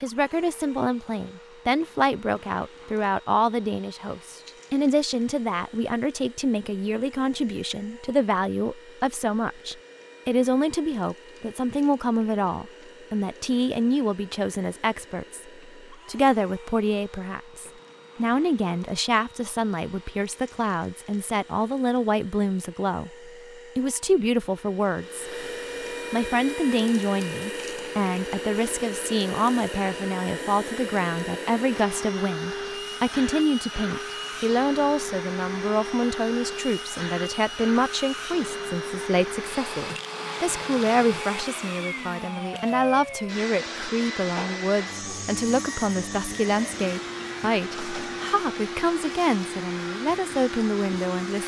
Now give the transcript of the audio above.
His record is simple and plain. Then flight broke out throughout all the Danish host. In addition to that, we undertake to make a yearly contribution to the value of so much. It is only to be hoped that something will come of it all, and that T and you will be chosen as experts, together with Portier perhaps. Now and again, a shaft of sunlight would pierce the clouds and set all the little white blooms aglow. It was too beautiful for words. My friend the Dane joined me, and at the risk of seeing all my paraphernalia fall to the ground at every gust of wind, I continued to paint. He learned also the number of Montoni's troops and that it had been much increased since his late successor. This cool air refreshes me, replied Emily, and I love to hear it creep along the woods and to look upon this dusky landscape. Right. Hark, it comes again, said Emily. Let us open the window and listen.